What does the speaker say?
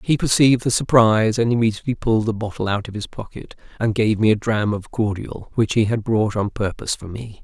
He perceived the surprise and immediately pulled the bottle out of his pocket and gave me a dram of cordial, which he had brought on purpose for me.